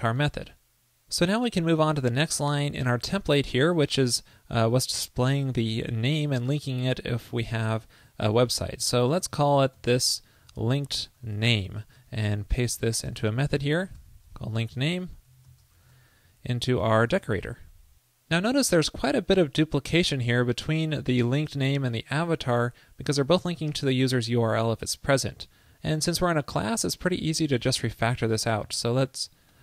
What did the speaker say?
our method. So now we can move on to the next line in our template here, which is what's displaying the name and linking it if we have a website. So let's call it this linked name and paste this into a method here called linked name into our decorator. Now notice there's quite a bit of duplication here between the linked name and the avatar because they're both linking to the user's URL if it's present. And since we're in a class, it's pretty easy to just refactor this out. So let's